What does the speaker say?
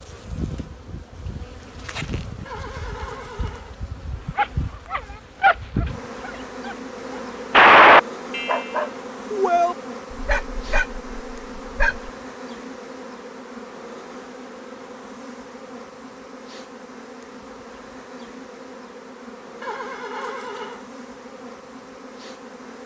Well,